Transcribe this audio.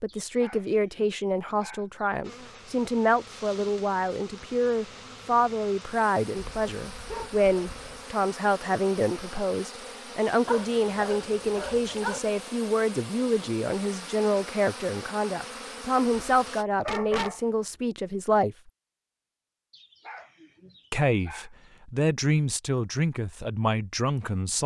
but the streak of irritation and hostile triumph seemed to melt for a little while into pure fatherly pride and pleasure, when, Tom's health having been proposed, and Uncle Dean having taken occasion to say a few words of eulogy on his general character and conduct, Tom himself got up and made the single speech of his life. Cave, their dream still drinketh at my drunken soul.